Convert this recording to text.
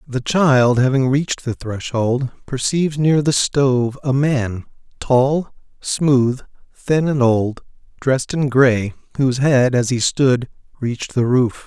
The child, having reached the threshold, perceives near the stove a man, tall, smooth, thin and old, dressed in gray, whose head, as he stood, reached the roof.